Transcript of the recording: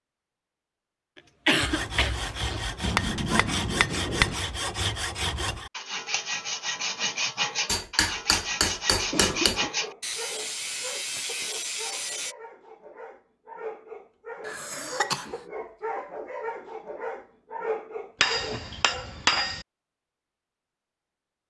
(no speech)